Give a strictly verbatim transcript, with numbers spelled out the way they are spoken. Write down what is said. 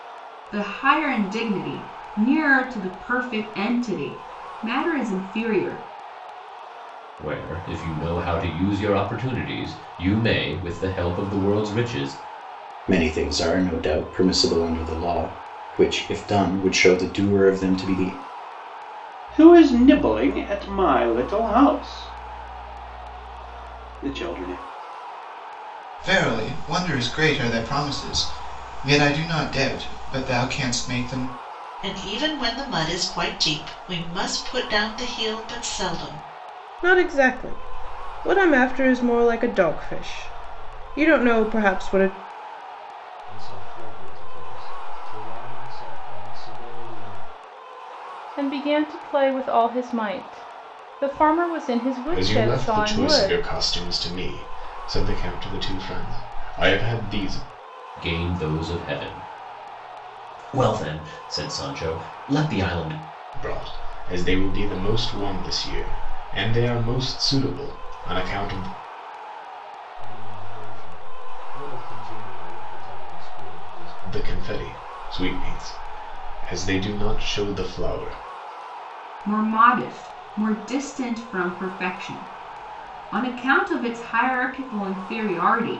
The higher in dignity, nearer to the perfect entity, matter is inferior. Where, if you know how to use your opportunities, you may, with the help of the world's riches... Many things are, no doubt, permissible under the law, which, if done, would show the doer of them to be the... Who is nibbling at my little house? The children. Verily, wondrous great are thy promises, yet I do not doubt, but thou canst make them. And even when the mud is quite deep, we must put down the heel but seldom. Not exactly. What I'm after is more like a dogfish. You don't know, perhaps, what a... and began to play with all his might. The farmer was in his woodshed sawing wood. As you left the choice of your costumes to me, said the Count to the two friends, I have had these. Gain those of heaven. Well then, said Sancho, let the island brought, as they will be the most won this year, and they are most suitable, on account of... the confetti, sweetmeats, as they do not show the flower. More modest, more distant from perfection, on account of its hierarchical inferiority.